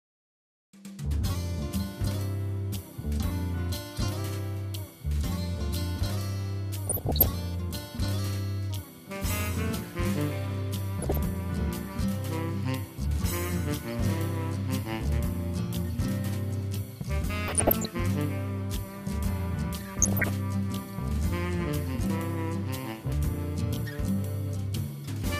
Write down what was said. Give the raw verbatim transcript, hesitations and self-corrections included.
(no speech)